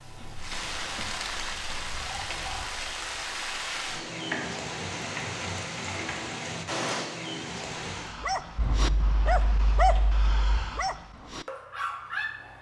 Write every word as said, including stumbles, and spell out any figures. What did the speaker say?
(no speech)